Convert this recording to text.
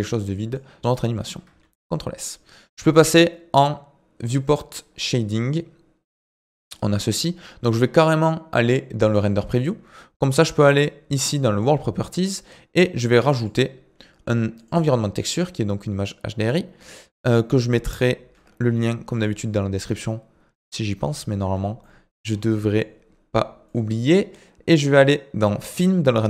quelque chose de vide dans notre animation. CTRL S. Je peux passer en Viewport Shading. On a ceci. Donc je vais carrément aller dans le Render Preview. Comme ça, je peux aller ici dans le World Properties et je vais rajouter un environnement de texture qui est donc une image HDRI que je mettrai le lien comme d'habitude dans la description si j'y pense, mais normalement je devrais pas oublier. Et je vais aller dans Film, dans le Render